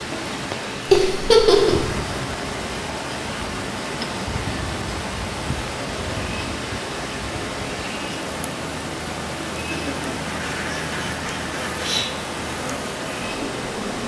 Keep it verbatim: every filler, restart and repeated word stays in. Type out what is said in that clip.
(no speech)